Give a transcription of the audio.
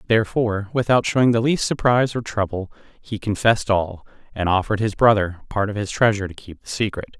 Therefore, without showing the least surprise or trouble, he confessed all, and offered his brother part of his treasure to keep the secret.